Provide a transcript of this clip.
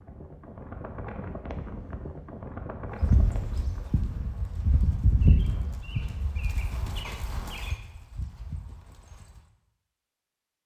(no speech)